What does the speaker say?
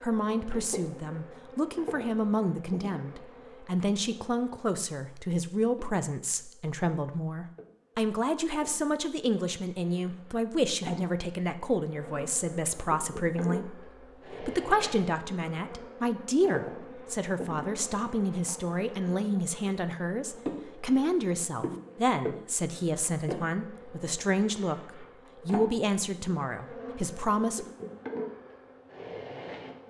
Her mind pursued them, looking for him among the condemned, and then she clung closer to his real presence and trembled more. "I am glad you have so much of the Englishman in you, though I wish you had never taken that cold in your voice," said Miss Pross approvingly. "But the question, Dr. Manette—" "My dear," said her father, stopping in his story and laying his hand on hers, "command yourself." "Then," said he of Saint-Antoine, with a strange look, "you will be answered tomorrow." His promise